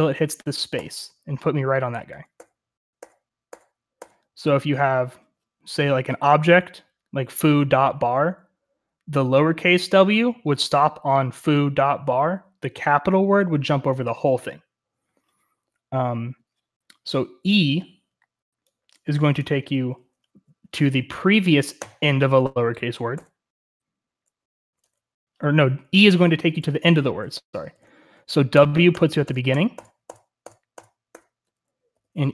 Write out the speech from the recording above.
it hits the space and put me right on that guy. So if you have, say, like an object, like foo.bar, the lowercase w would stop on foo.bar. The capital word would jump over the whole thing. So E is going to take you to the previous end of a lowercase word. Or no, E is going to take you to the end of the word, sorry. So W puts you at the beginning. And